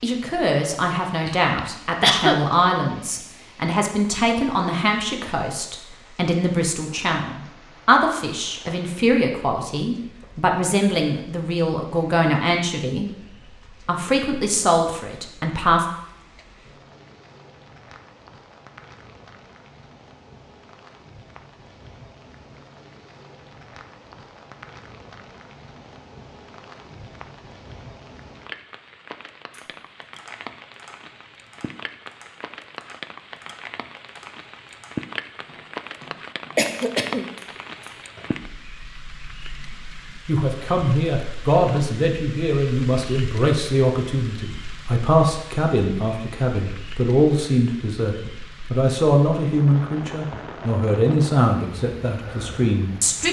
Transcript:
It occurs, I have no doubt, at the Channel Islands and has been taken on the Hampshire coast and in the Bristol Channel. Other fish of inferior quality, but resembling the real Gorgona anchovy, are frequently sold for it and passed You have come here, God has led you here, and you must embrace the opportunity. I passed cabin after cabin, but all seemed deserted. But I saw not a human creature, nor heard any sound except that of the stream.